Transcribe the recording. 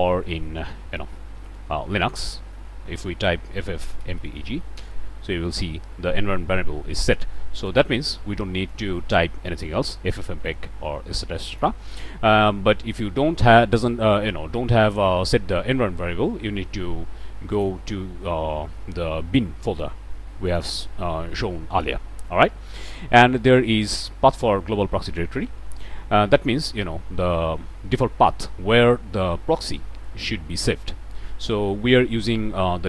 or in Linux, if we type ffmpeg, so you will see the environment variable is set. So that means we don't need to type anything else, ffmpeg or etc. But if you don't have set the environment variable, you need to go to the bin folder we have shown earlier. Alright, and there is path for global proxy directory. That means the default path where the proxy should be saved. So we are using the